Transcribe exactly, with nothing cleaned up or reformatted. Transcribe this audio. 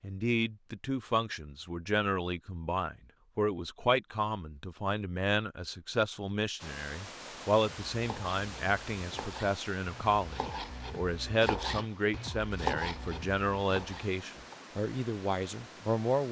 Indeed, the two functions were generally combined, for it was quite common to find a man a successful missionary, while at the same time acting as professor in a college, or as head of some great seminary for general education. Are either wiser or more